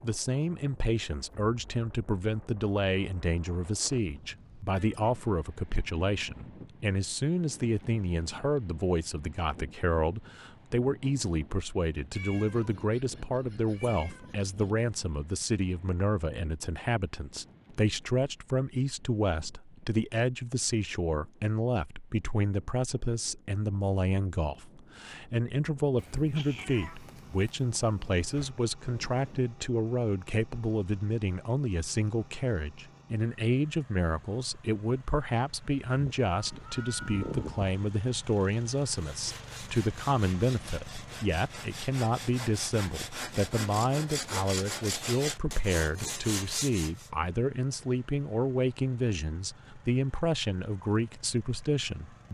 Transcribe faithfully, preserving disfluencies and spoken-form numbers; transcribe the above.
The same impatience urged him to prevent the delay and danger of a siege by the offer of a capitulation, and as soon as the Athenians heard the voice of the Gothic herald, they were easily persuaded to deliver the greatest part of their wealth as the ransom of the city of Minerva and its inhabitants. They stretched from east to west to the edge of the seashore and left between the precipice and the Malayan Gulf an interval of three hundred feet, which in some places was contracted to a road capable of admitting only a single carriage. In an age of miracles, it would perhaps be unjust to dispute the claim of the historian Zosimus to the common benefit. Yet it cannot be dissembled that the mind of Alaric was ill prepared to receive, either in sleeping or waking visions, the impression of Greek superstition.